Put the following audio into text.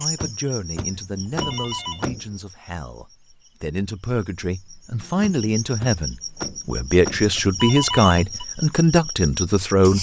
describe a journey into the nethermost regions of hell, then into purgatory, and finally into heaven, where Beatrice should be his guide and conduct him to the throne